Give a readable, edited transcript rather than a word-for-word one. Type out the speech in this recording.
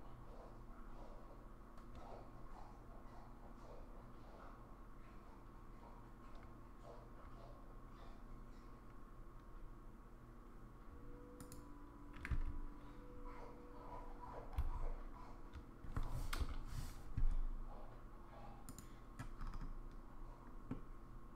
(no speech)